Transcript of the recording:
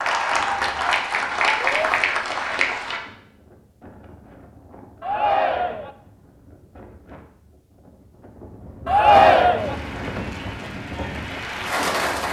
(no speech)